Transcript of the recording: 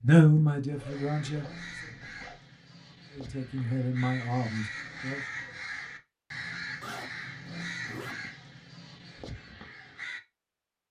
No, my dear Fragrantia. You're taking her in my arms. Yes?